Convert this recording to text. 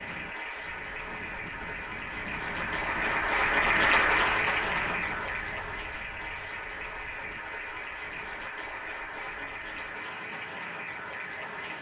(no speech)